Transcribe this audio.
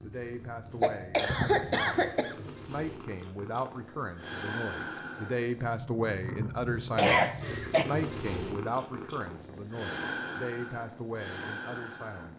The day passed away in other silence. The night came without recurrence of the noise. The day passed away in utter silence. The night came without recurrence of the noise. The day passed away in utter silence.